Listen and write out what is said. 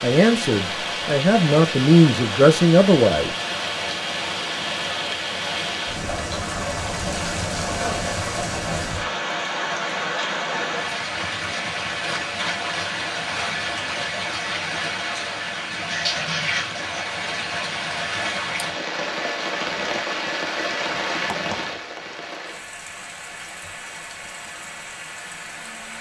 I answered, I have not the means of dressing otherwise.